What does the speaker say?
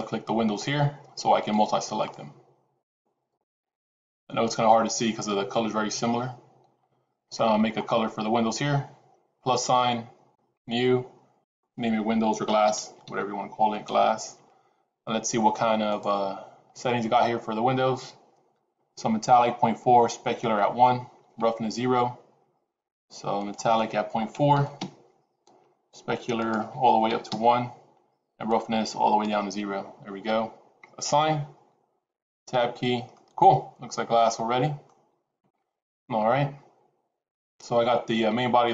click the windows here so I can multi-select them. I know it's kind of hard to see because the color is very similar. So I'll make a color for the windows here, plus sign, new, name it windows or glass, whatever you want to call it, glass. And let's see what kind of settings you got here for the windows. So metallic 0.4, specular at 1, roughness 0. So metallic at 0.4, specular all the way up to 1, and roughness all the way down to 0. There we go. Assign, tab key. Cool. Looks like glass already. All right. So I got the main body